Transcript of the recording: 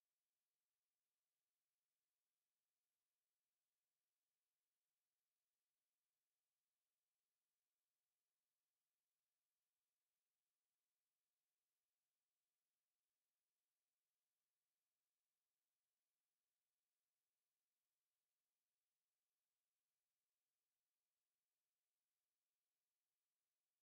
(no speech)